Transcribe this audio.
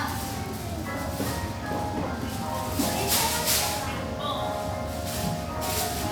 (no speech)